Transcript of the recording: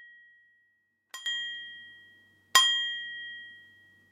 (no speech)